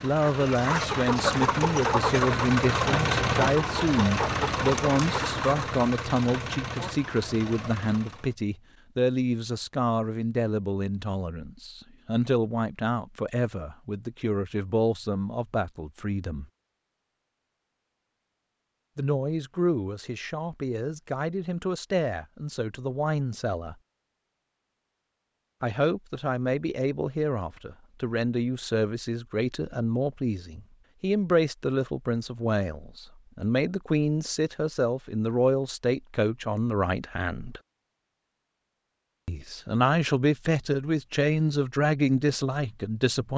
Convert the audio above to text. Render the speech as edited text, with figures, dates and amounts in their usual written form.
La Avalanche, when smitten with the sword of indifference, dieth soon, but once, struck on the tunnelled cheek of secrecy with the hand of pity, there leaves a scar of indelible intolerance, until wiped out for ever with the curative balsam of battled freedom. The noise grew as his sharp ears guided him to a stair, and so to the wine-cellar. I hope that I may be able hereafter to render you services greater and more pleasing. He embraced the little Prince of Wales, and made the Queen sit herself in the royal state coach on the right hand. And I shall be fettered with chains of dragging dislike and disappointment.